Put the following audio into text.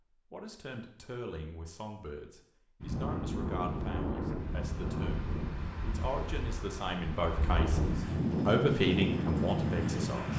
What is termed turling with songbirds is known as regard fails as the term. Its origin is the same in both cases: overfeeding and want of exercise.